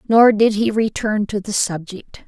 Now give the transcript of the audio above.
nor did he return to the subject.